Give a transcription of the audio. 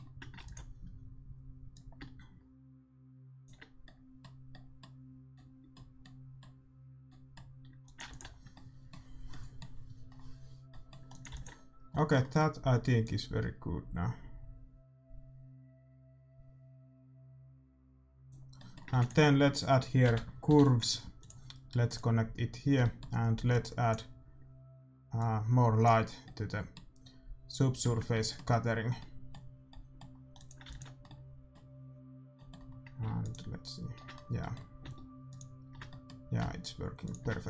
Okay, that I think is very good now. And then let's add here curves. Let's connect it here and let's add more light to the subsurface gathering. And let's see. Yeah, it's working perfect.